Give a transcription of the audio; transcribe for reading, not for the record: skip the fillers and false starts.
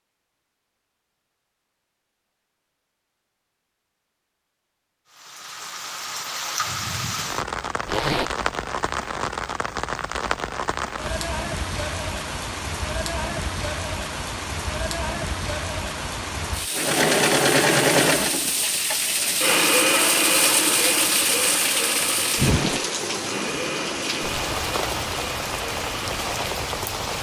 (no speech)